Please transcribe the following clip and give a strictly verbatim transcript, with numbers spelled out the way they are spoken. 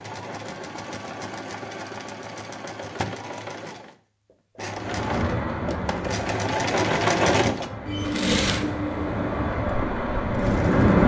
(no speech)